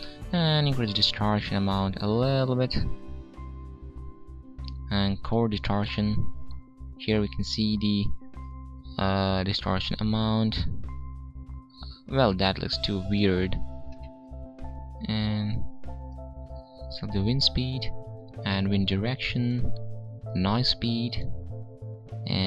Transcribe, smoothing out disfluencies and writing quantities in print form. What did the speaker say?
and increase distortion amount a little bit, and core distortion. Here we can see the distortion amount. Well, that looks too weird. And so the wind speed and wind direction, noise speed,